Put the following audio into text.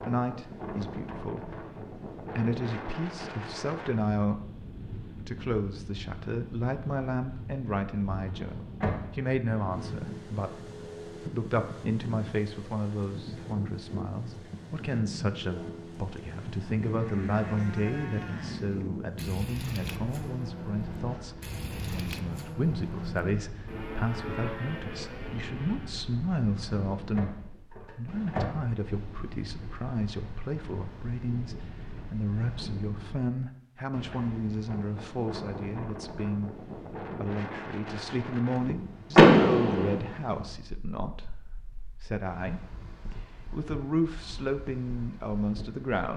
Night is beautiful, and it is a piece of self-denial to close the shutter, light my lamp, and write in my journal. He made no answer, but looked up into my face with one of those wondrous smiles. What can such a body have to think about the livelong day that is so absorbing that all one's brighter thoughts, one's most whimsical sallies, pass without notice? You should not smile so often. I am tired of your pretty surprise, your playful upbraidings, and the raps of your fan. How much one loses under a false idea of its being a luxury to sleep in the morning. It's the old red house, is it not? Said I, with the roof sloping almost to the ground.